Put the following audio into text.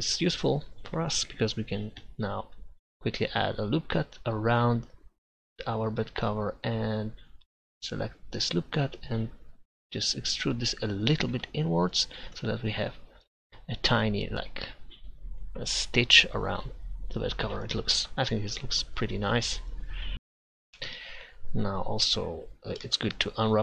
is useful for us because we can now quickly add a loop cut around our bed cover and select this loop cut and just extrude this a little bit inwards so that we have a tiny, like a stitch around the bed cover. I think this looks pretty nice. Now also it's good to unwrap